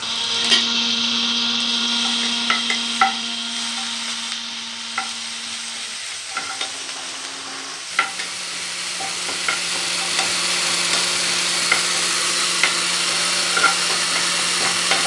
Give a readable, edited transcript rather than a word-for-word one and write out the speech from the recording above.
(no speech)